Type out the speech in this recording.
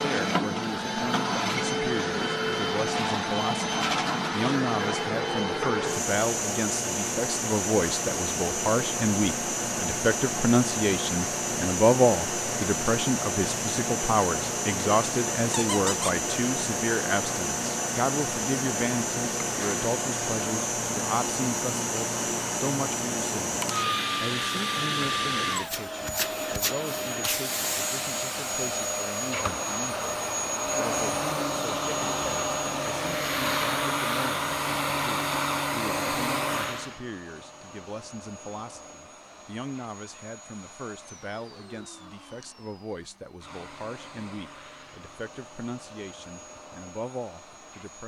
where he was accompanied by his superiors with lessons in philosophy. The young novice had from the first to battle against the defects of a voice that was both harsh and weak, a defective pronunciation, and above all, the depression of his physical powers, exhausted as they were by too severe abstinence. God will forgive your vanities, your adulterous pleasures, your obscene festivals, so much for your sins. I received numerous dinner invitations, as well as invitations to different places for amusement and interest. But as they came in so thick and fast, I seemed to be bound with the man who was appointed by his superiors to give lessons in philosophy. The young novice had from the first to battle against the defects of a voice that was both harsh and weak, a defective pronunciation, and above all, the depression